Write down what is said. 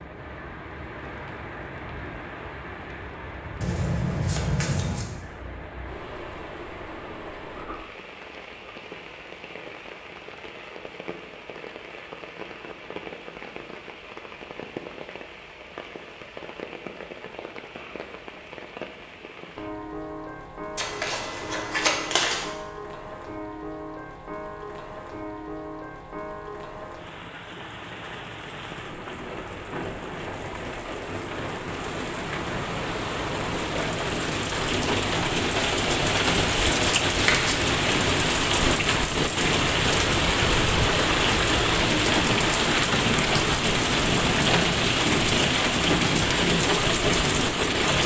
(no speech)